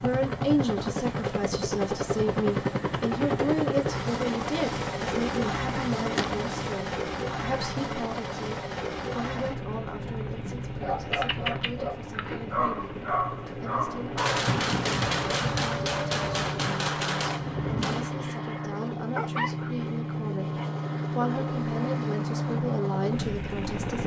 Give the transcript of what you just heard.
You're an angel to sacrifice yourself to save me, and your doing it the way you did has made me a happy man at last, Phil. Perhaps he thought it too, for he went on after an instant's pause, as if he had waited for something in hiding. And his tone was calm, as if he had detached from her thoughts, and Elsie settled down unobtrusively in a corner, while her companion went to scribble a line to the Countess de